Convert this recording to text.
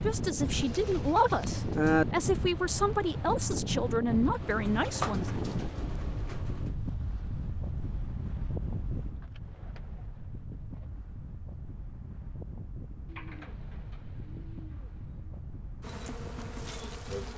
Just as if she didn't love us. As if we were somebody else's children and not very nice ones even.